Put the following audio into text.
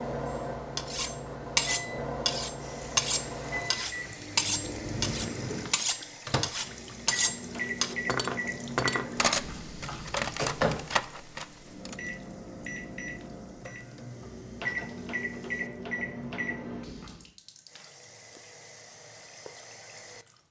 (no speech)